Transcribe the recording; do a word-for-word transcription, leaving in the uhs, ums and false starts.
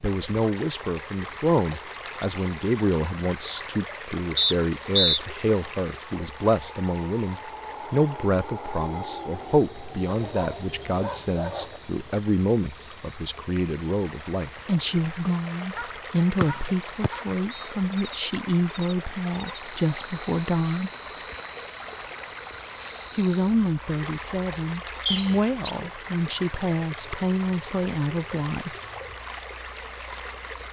There was no whisper from the throne, as when Gabriel had once stooped through this very air to hail her who was blessed among women. No breath of promise or hope beyond that which God sends through every moment of his created robe of light. And she was gone into a peaceful sleep from which she easily passed just before dawn. He was only thirty-seven and well when she passed painlessly out of life.